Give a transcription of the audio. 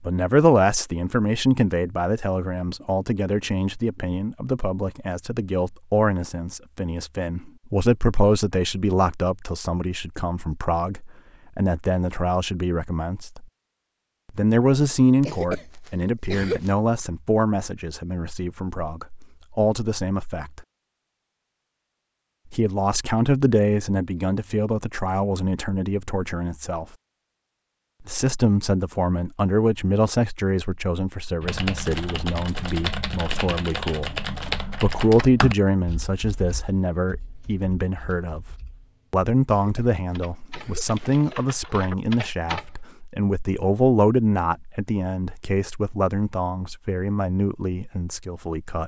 But nevertheless, the information conveyed by the telegrams altogether changed the opinion of the public as to the guilt or innocence of Phineas Finn. Was it proposed that they should be locked up till somebody should come from Prague, and that then the trial should be recommenced? Then there was a scene in court, and it appeared that no less than 4 messages had been received from Prague, all to the same effect. He had lost count of the days and had begun to feel that the trial was an eternity of torture in itself. The system, said the foreman, under which Middlesex juries were chosen for service in the city was known to be most horribly cruel. But cruelty to jurymen such as this had never even been heard of. Leathern thong to the handle, with something of a spring in the shaft, and with the oval loaded knot at the end cased with leathern thongs very minutely and skillfully cut.